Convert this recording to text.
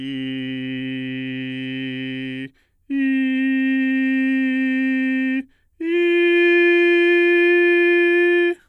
(no speech)